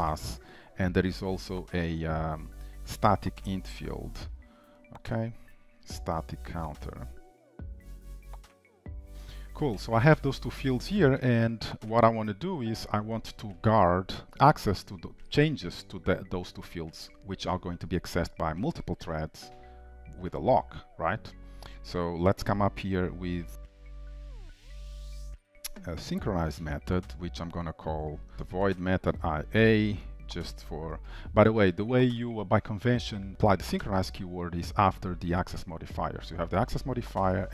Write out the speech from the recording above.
class, and there is also a static int field. Okay, static counter. Cool, so I have those two fields here, and what I want to do is I want to guard access to the changes to those two fields, which are going to be accessed by multiple threads with a lock, right? So let's come up here with a synchronize method, which I'm going to call the void method IA, just for, by the way you by convention apply the synchronize keyword is after the access modifier. So you have the access modifier